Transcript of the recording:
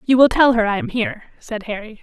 "You will tell her I am here," said Harry.